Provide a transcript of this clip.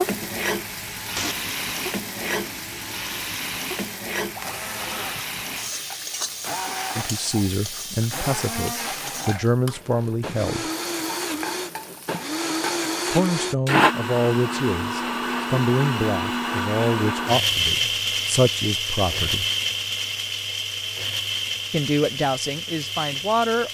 To Caesar and Pacific, the Germans formerly held. Cornerstone of all which is, stumbling block of all which ought to be, such is property. You can do at dowsing is find water